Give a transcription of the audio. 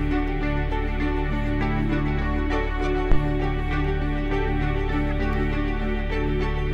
(no speech)